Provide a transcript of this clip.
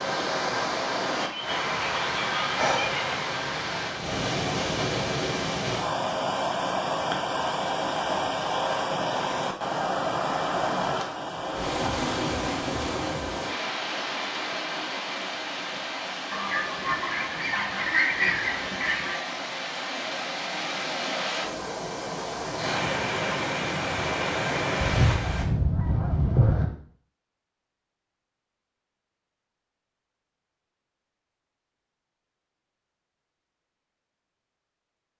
(no speech)